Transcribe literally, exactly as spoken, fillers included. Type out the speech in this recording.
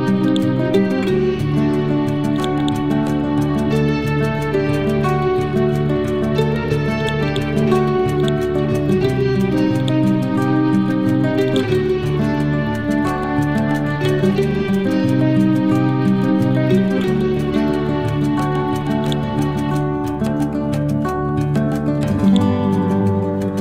(no speech)